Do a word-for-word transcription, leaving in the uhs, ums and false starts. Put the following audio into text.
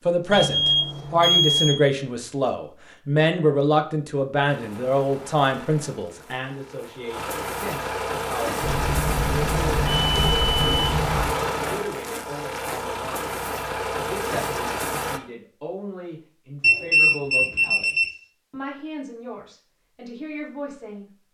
For the present, party disintegration was slow. Men were reluctant to abandon their old-time principles and associations. Only in favorable localities. My hand's in yours, and to hear your voice saying,